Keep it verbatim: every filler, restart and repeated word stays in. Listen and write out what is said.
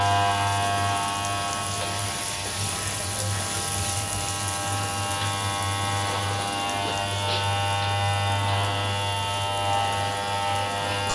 (no speech)